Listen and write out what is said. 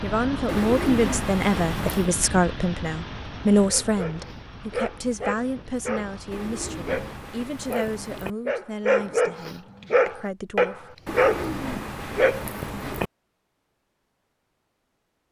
Yvonne felt more convinced than ever that he was Scarlet Pimpernel, Minor's friend, who kept his valiant personality a mystery, even to those who owed their lives to him, cried the dwarf.